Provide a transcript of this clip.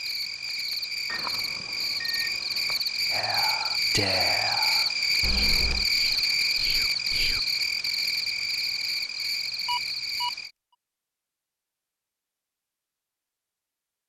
(no speech)